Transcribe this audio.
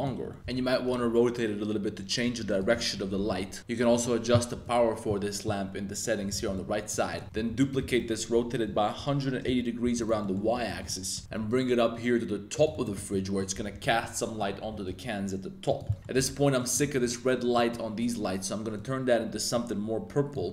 longer. And you might want to rotate it a little bit to change the direction of the light. You can also adjust the power for this lamp in the settings here on the right side. Then duplicate this, rotate it by 180 degrees around the y-axis and bring it up here to the top of the fridge where it's going to cast some light onto the cans at the top. At this point, I'm sick of this red light on these lights, so I'm going to turn that into something more purple.